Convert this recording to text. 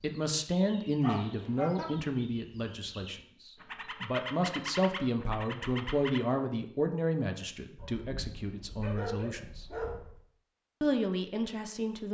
It must stand in need of no intermediate legislations, but must itself be empowered to employ the arm of the ordinary magistrate to execute its own resolutions. Peculiarly interesting to